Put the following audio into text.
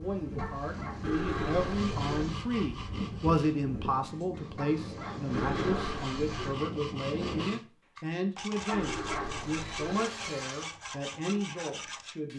Going the cart every arm free. Was it impossible to place the mattress on which Herbert was laying in it, and to advance with so much care that any jolt should be